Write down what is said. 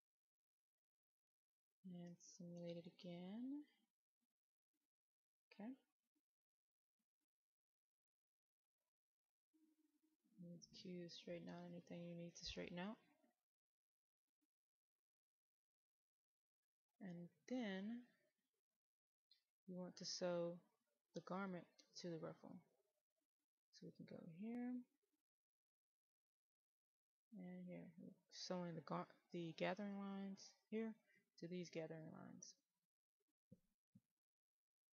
And simulate it again. Okay. Need to straighten out anything you need to straighten out. And then you want to sew the garment to the ruffle. So we can go here and here. We're sewing the gathering lines here to these gathering lines.